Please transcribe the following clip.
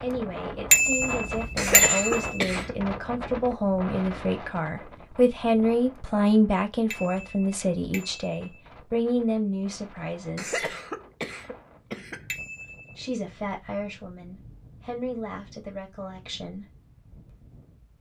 Anyway, it seemed as if they had always lived in a comfortable home in the freight car, with Henry plying back and forth from the city each day, bringing them new surprises. She's a fat Irish woman. Henry laughed at the recollection.